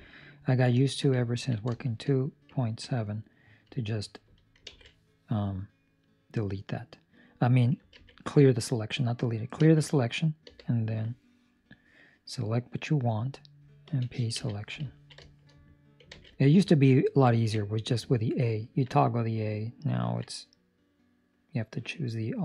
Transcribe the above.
I got used to, ever since working 2.7, to just delete that. I mean, clear the selection, not delete it. Clear the selection, and then select what you want, and P selection. It used to be a lot easier with just with the A. You toggle the A. Now you have to choose the